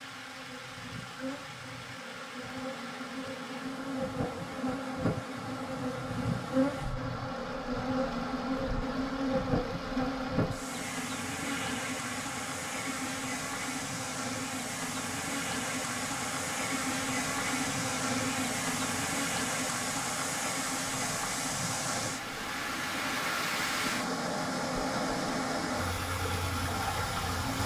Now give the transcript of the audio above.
(no speech)